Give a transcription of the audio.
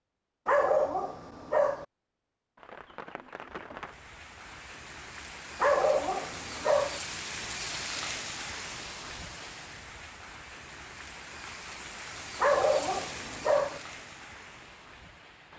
(no speech)